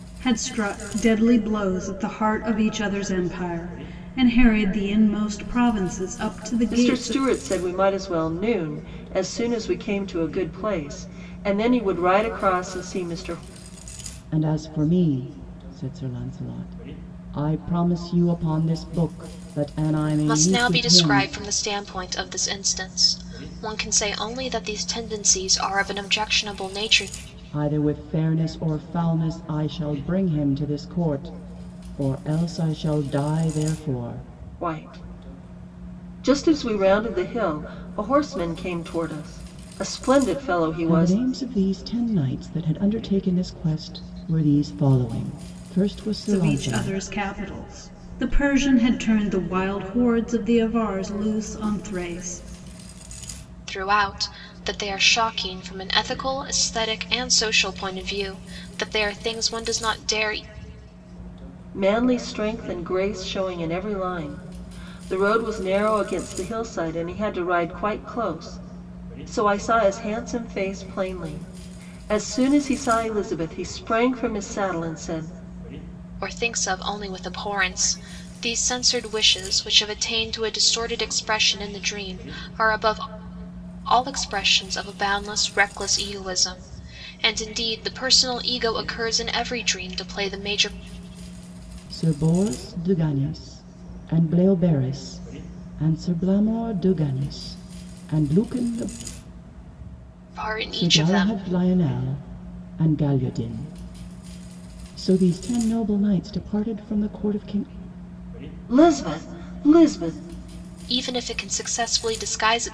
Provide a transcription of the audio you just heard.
had struck deadly blows at the heart of each other's empire, and harried the inmost provinces up to the gates. Mr. Stewart said we might as well noon as soon as we came to a good place, and then he would ride across and see Mr. And as for me, said Sir Launcelot, I promise you upon this book that an I may must now be described from the standpoint of this instance. One can say only that these tendencies are of an objectionable nature. Either with fairness or foulness I shall bring him to this court, or else I shall die therefore. White. Just as we rounded the hill, a horseman came toward us. A splendid fellow he was. The names of these 10 knights that had undertaken this quest were these following. First was Sir Launcelot. Of each other's capitals. The Persian had turned the wild hordes of the Avars loose on Thrace. Throughout, that they are shocking from an ethical, aesthetic, and social point of view, that they are things one does not dare. Manly strength and grace showing in every line. The road was narrow against the hillside, and he had to ride quite close, so I saw his handsome face plainly. As soon as he saw Elizabeth, he sprang from his saddle and said, or thinks of only with abhorrence, these censored wishes, which have attained to a distorted expression in the dream, are above all expressions of a boundless, reckless egoism. And indeed, the personal ego occurs in every dream to play the major. Sir Bors de Ganis, and Bleoberis, and Sir Blamor de Ganis, and Lucan the part in each of them. Sir Galahad Lionel, and Galiodin. So these 10 noble knights departed from the court of King Lisbeth! Lisbeth! Even if it can successfully disguise it